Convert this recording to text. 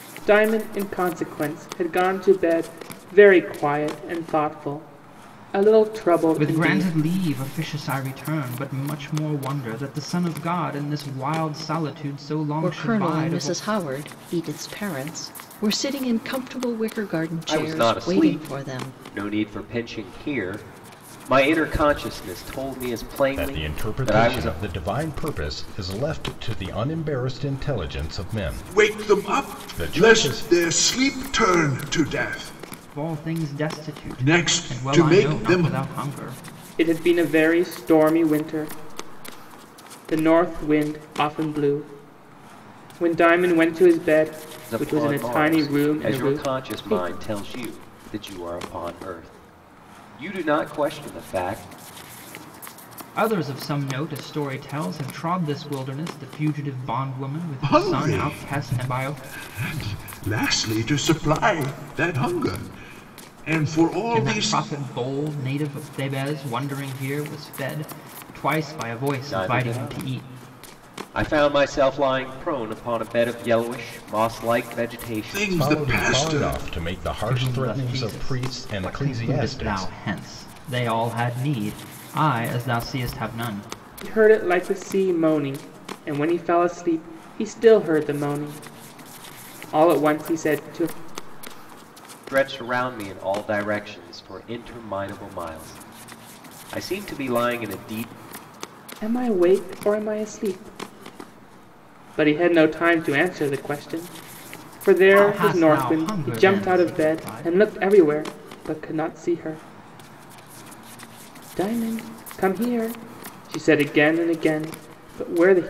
Diamond, in consequence, had gone to bed very quiet and thoughtful, a little troubled with granted leave officious I return, but much more wonder that the Son of God in this wild solitude so long should Colonel and Mrs. Howard, Edith's parents, were sitting in comfortable wicker garden chairs waiting for them. No need for pinching here. My inner consciousness told me as plainly that the interpretation of the divine purpose is left to the unembarrassed intelligence of men. Wake them up, lest their sleep turn to death. Of all things destitute. Next, and well to make them without hunger. It had been a very stormy winter. The north wind often blew. When Diamond went to his bed, which was in a tiny room as your conscious mind tells you that you are upon Earth. You do not question the fact. Others of some note, as story tells, have trod this wilderness, the fugitive bondwoman with her son outcast and bio. And lastly, to supply that hunger. And for all these... That prophet bold, native of Thebes, wandering here, was fed twice by a voice inviting him to eat. I found myself lying prone upon a bed of yellowish, moss-like vegetation. Things followed far enough to make the harsh threatenings of priests and ecclesiastics. Thou hence, they all had need. I, as thou seest, have none. He heard it like the sea moaning, and when he fell asleep, he still heard the moaning. All at once he said to stretched around me in all directions for interminable miles. I seemed to be lying in a deep... Am I awake or am I asleep? But he had no time to answer the question, for there was Northwind. He jumped out of bed and looked everywhere, but could not see her. Diamond, come here, she said again and again, but where the